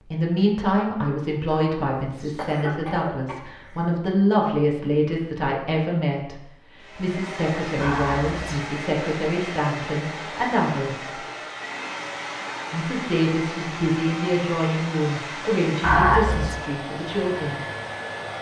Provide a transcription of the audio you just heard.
In the meantime, I was employed by Mrs. Senator Douglas, one of the loveliest ladies that I ever met, Mrs. Secretary Wells, Mrs. Secretary Stanton, and others. Mrs. Davis was busy in the adjoining room arranging the Christmas tree for the children.